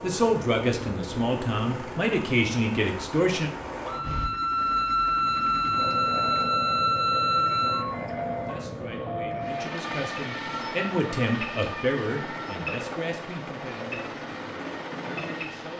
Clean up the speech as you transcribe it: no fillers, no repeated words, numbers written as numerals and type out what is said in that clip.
The sole druggist in the small town might occasionally get extortion thus drive away much of his custom and would tempt a fairer and less grasping competitor to sell